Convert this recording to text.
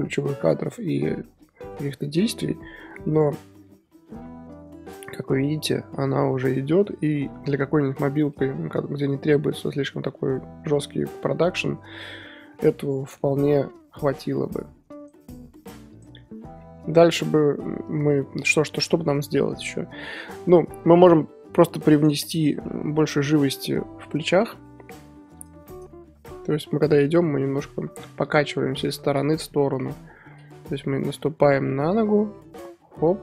ключевых кадров и каких-то действий, но, как вы видите, она уже идет, и для какой-нибудь мобилки, где не требуется слишком такой жесткий продакшн, этого вполне хватило бы. Дальше бы мы... Что бы нам сделать еще? Ну, мы можем просто привнести больше живости в плечах. То есть мы когда идем, мы немножко покачиваемся из стороны в сторону. То есть мы наступаем на ногу, хоп,